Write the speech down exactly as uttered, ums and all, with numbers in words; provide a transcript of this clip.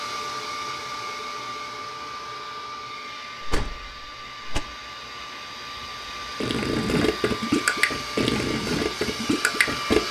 (no speech)